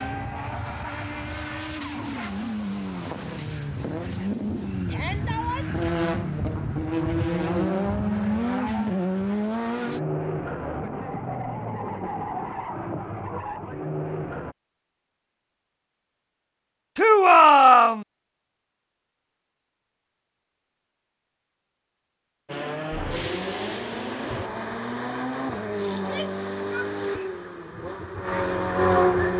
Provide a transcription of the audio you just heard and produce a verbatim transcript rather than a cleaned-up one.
And that to um